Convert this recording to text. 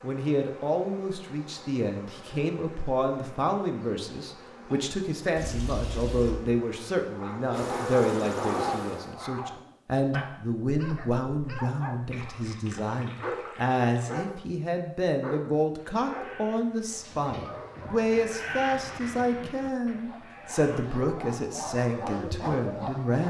When he had almost reached the end, he came upon the following verses, which took his fancy much, although they were certainly not very like those he was in search of. And the wind wound round at his desire, as if he had been the gold cock on the spire. "Way as fast as I can," said the brook as it sank and turned and ran.